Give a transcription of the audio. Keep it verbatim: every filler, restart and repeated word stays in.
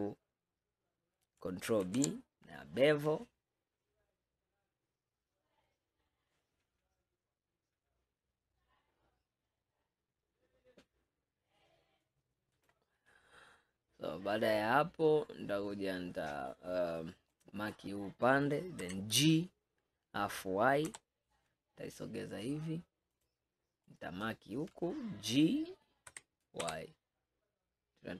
control B na bevel. So baada ya hapo nitakuja nita um, maki upande, then G afu Y nitaisogeza hivi, nitamaki huku G Y.